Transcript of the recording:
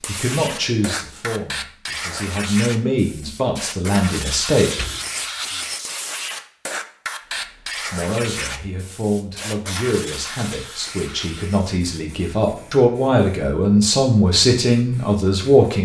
He could not choose the form, as he had no means but the landed estate. Moreover, he had formed luxurious habits which he could not easily give up. A short while ago, and some were sitting, others walking